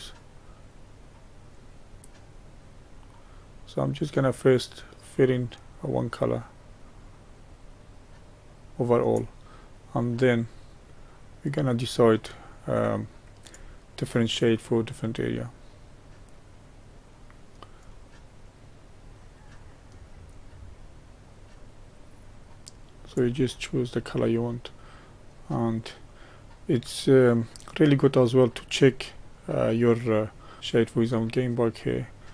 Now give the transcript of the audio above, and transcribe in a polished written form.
So I'm just gonna first fill in one color overall, and then we're gonna decide different shade for different area. So you just choose the color you want, and it's really good as well to check your shade. For example, going back here,